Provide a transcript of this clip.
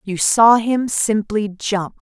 You saw him simply jump.